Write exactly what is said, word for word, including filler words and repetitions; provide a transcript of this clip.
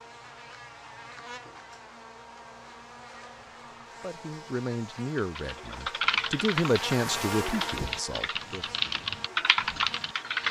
But he remained near Redmond to give him a chance to repeat the insult.